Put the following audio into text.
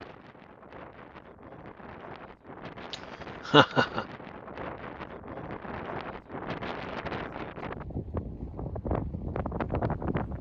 (no speech)